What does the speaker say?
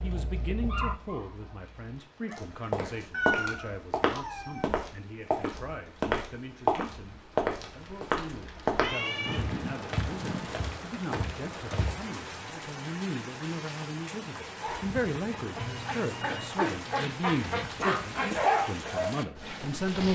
He was beginning to hold with my friends frequent conversations to which I was not summoned, and he had contrived to make them introduce him to several families without knowing I had them over. I did not object to their coming there, because I knew they would never have any visitors, and very likely I had heard that the servants were being here frequently went to the mother, and sent them